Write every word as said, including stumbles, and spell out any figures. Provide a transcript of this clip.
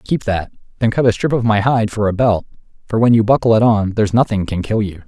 Keep that, then cut a strip of my hide for a belt, for when you buckle it on, there's nothing can kill you.